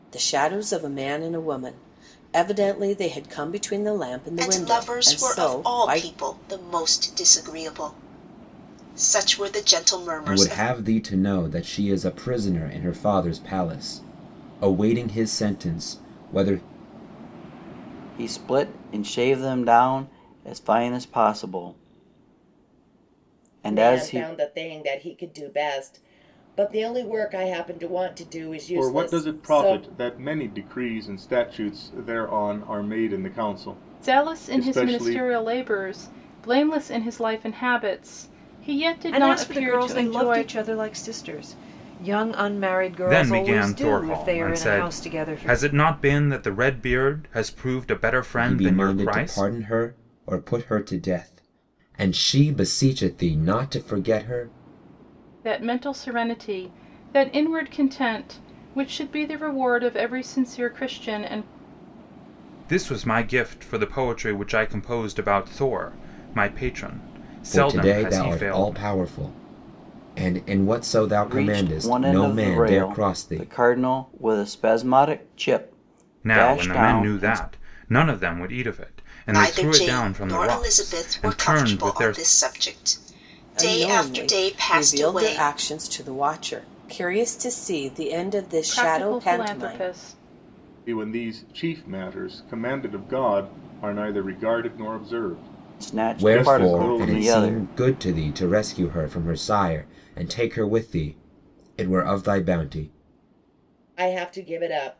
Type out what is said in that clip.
The shadows of a man and a woman. Evidently they had come between the lamp and the window. And lovers were of all people the most disagreeable. Such were the gentle murmurs. I would have thee to know that she is a prisoner in her father's palace, awaiting his sentence, whether he split and shaved them down as fine as possible. And as he found the thing that he could do best, but the only work I happen to want to do is useless. For what does it profit that many decrees and statutes thereon are made in the council? Zealous in his ministerial labors, blameless in his life and habits, he yet did not appear to enjoy. They loved each other like sisters. Young unmarried girls always do if they are in a house together. Has it not been that the red beard has proved a better friend than your Christ? To pardon her or put her to death, and she beseecheth thee not to forget her. That mental serenity, that inward content, which should be the reward of every sincere Christian. And this was my gift for the poetry which I composed about Thor, my patron. For today thou art all-powerful, and in whatso thou commandest, no man dare cross thee. The cardinal, with a spasmodic chip, now when the men knew that, none of them would eat of it, and they threw it down from the rocks, Elizabeth were comfortable on this subject. Day after day passed away. Revealed their actions to the watcher, curious to see the end of this shadow pantomime. When these chief matters commanded of God are neither regarded nor observed. Wherefore, had it seemed good to thee to rescue her from her sire, and take her with thee, it were of thy bounty. I have to give it up.